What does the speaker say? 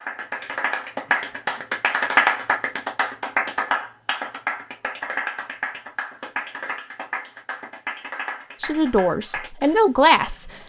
To the doors. And no glass.